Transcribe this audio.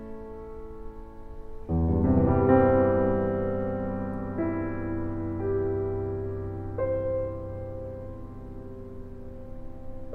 (no speech)